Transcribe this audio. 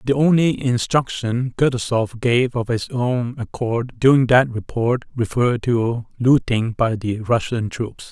The only instruction Kudasov gave of his own accord during that report referred to looting by the Russian troops.